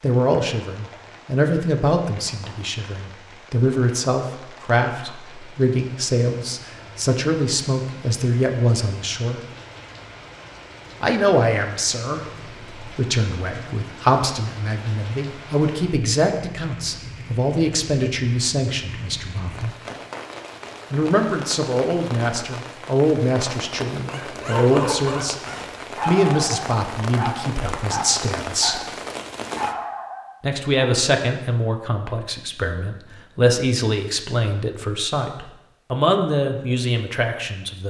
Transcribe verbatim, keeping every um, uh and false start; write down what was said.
They were all shivering, and everything about them seemed to be shivering. The river itself, craft, rigging, sails, such early smoke as there yet was on the shore. "I know I am, sir," returned Webb with obstinate magnanimity. "I would keep exact accounts of all the expenditure you sanctioned, Mister Boffin. In remembrance of our old master, our old master's children, our old service, me and Missus Boffin need to keep it as it stands." Next we have a second and more complex experiment, less easily explained at first sight. Among the museum attractions of the